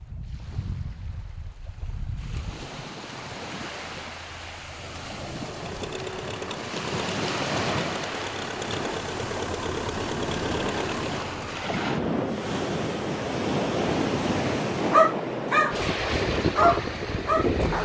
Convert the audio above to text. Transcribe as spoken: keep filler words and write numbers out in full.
(no speech)